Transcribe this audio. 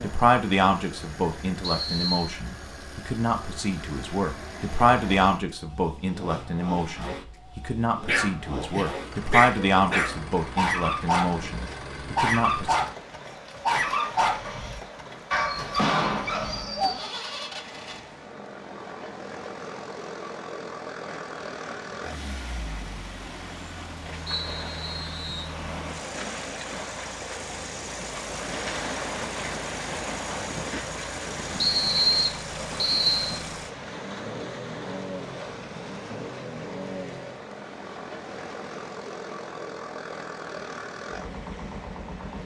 Deprived of the objects of both intellect and emotion, he could not proceed to his work. Deprived of the objects of both intellect and emotion, he could not proceed to his work. Deprived of the objects of both intellect and emotion, he could not proceed.